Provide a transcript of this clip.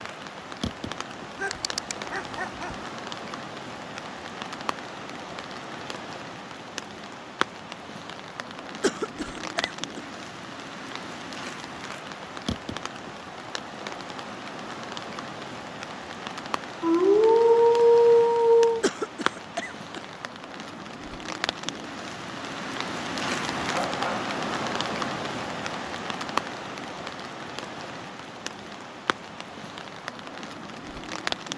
(no speech)